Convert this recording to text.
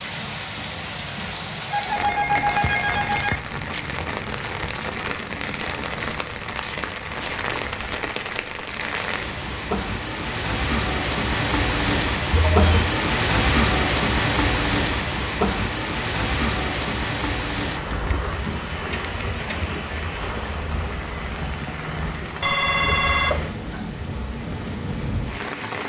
(no speech)